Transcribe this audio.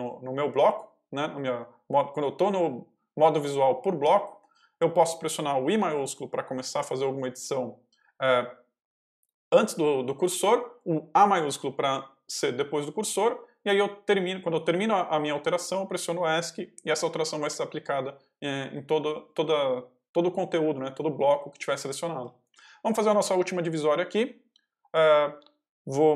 no meu bloco, né, quando eu estou no modo visual por bloco, eu posso pressionar o I maiúsculo para começar a fazer alguma edição antes do cursor, o A maiúsculo para ser depois do cursor, e aí quando eu termino a minha alteração, eu pressiono o ESC e essa alteração vai ser aplicada em todo o conteúdo, né, todo o bloco que tiver selecionado. Vamos fazer a nossa última divisória aqui. Vou